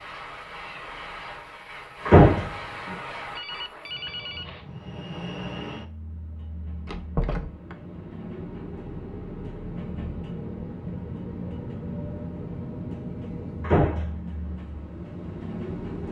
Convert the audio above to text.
(no speech)